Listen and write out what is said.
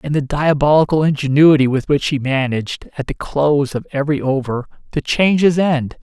and the diabolical ingenuity with which he managed, at the close of every over, to change his end,